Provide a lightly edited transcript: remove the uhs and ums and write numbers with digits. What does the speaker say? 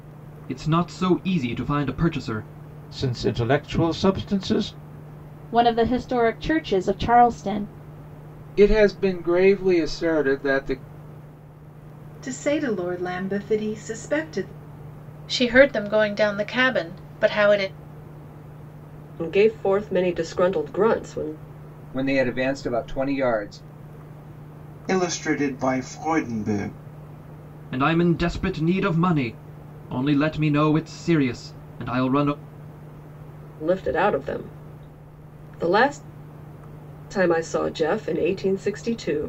It's not so easy to find a purchaser. Since intellectual substances? One of the historic churches of Charleston. It has been gravely asserted that to say to Lord Lambeth that he suspected. She heard them going down the cabin, but how it and gave forth many disgruntled grunts when they had advanced about 20 yards. Illustrated by Freudenberg. And I'm in desperate need of money. Only let me know it's serious, and I'll run lift it out of them. The last time I saw Jeff in 1862,